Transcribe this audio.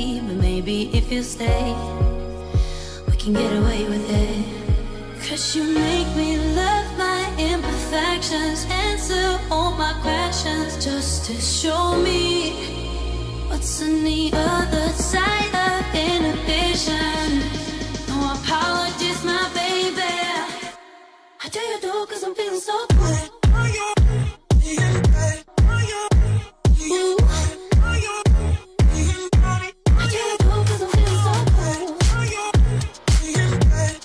But maybe if you stay, we can get away with it. 'Cause you make me love my imperfections, answer all my questions, just to show me what's on the other side of inhibition. No apologies, my baby. I tell you do 'cause I'm feeling so good.